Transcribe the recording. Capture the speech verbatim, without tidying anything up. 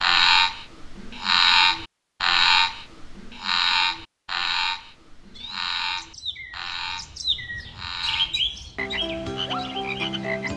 (no speech)